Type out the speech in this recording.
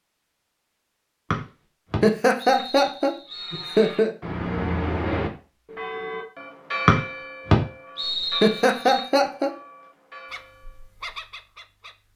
(no speech)